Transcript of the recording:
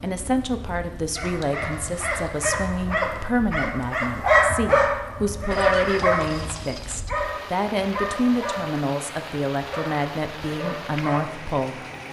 An essential part of this relay consists of a swinging, permanent magnet, C, whose polarity remains fixed. That end between the terminals of the electromagnet being a north pole.